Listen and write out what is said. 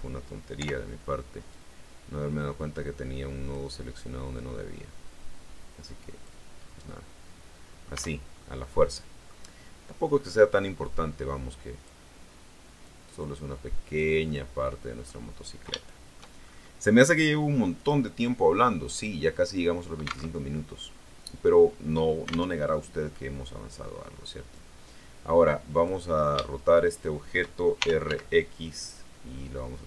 Fue una tontería de mi parte no haberme dado cuenta que tenía un nodo seleccionado donde no debía. Así que nada, así, a la fuerza. Tampoco es que sea tan importante, vamos, que solo es una pequeña parte de nuestra motocicleta. Se me hace que llevo un montón de tiempo hablando. Sí, ya casi llegamos a los 25 minutos. Pero no negará usted que hemos avanzado algo, ¿cierto? Ahora vamos a rotar este objeto RX y lo vamos a